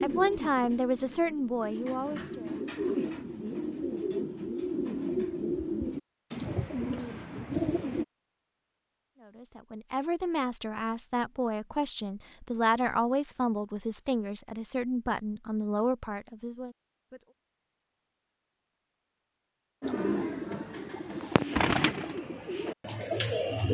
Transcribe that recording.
At one time, there was a certain boy who always stood. Noticed that whenever the master asked that boy a question, the latter always fumbled with his fingers at a certain button on the lower part of his whistle.